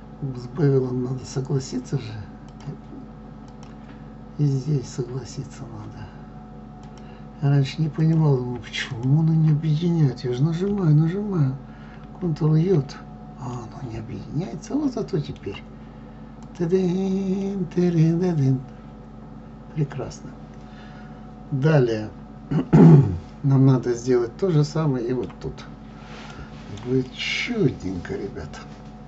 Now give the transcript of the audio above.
С Бэйлом надо согласиться же. И здесь согласиться надо. Я раньше не понимал, думаю, почему оно не объединять. Я же нажимаю. Ctrl-J. А оно не объединяется. Вот зато теперь. Прекрасно. Далее. Нам надо сделать то же самое и вот тут. Будет чудненько, ребята.